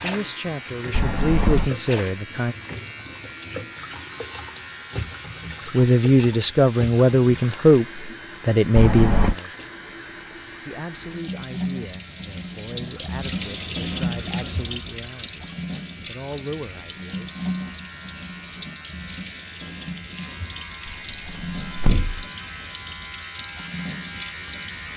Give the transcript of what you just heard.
In this chapter, we shall briefly consider the kind with a view to discovering whether we can hope that it may be love. The absolute idea, therefore, is adequate to describe absolute reality, but all lower ideas